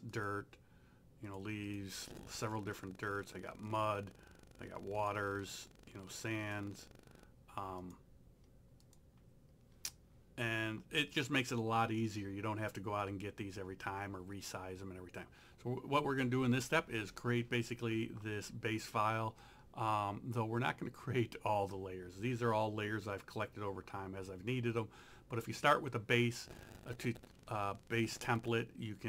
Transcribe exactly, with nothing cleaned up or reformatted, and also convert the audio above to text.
dirt, you know, leaves, several different dirts. I got mud, I got waters, you know, sands. Um, and it just makes it a lot easier. You don't have to go out and get these every time or resize them and every time. So what we're going to do in this step is create basically this base file, um, though we're not going to create all the layers. These are all layers I've collected over time as I've needed them. But if you start with a base, a to, uh, base template, you can